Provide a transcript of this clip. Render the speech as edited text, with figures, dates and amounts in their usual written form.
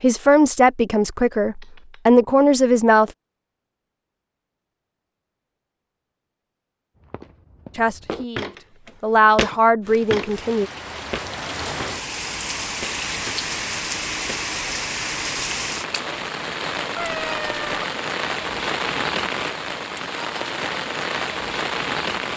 His firm step becomes quicker, and the corners of his mouth, chest heaved. The loud, hard breathing continued.